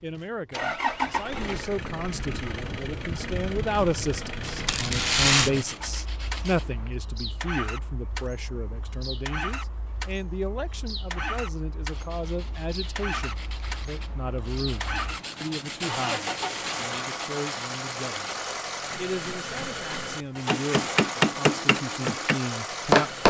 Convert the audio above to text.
In America, society is so constituted that it can stand without assistance on its own basis. Nothing is to be feared from the pressure of external dangers, and the election of a president is a cause of agitation, but not of ruin. The of the two houses, the state and the government. It is an established axiom in Europe that the constitutional king cannot